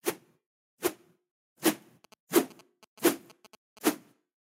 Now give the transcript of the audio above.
(no speech)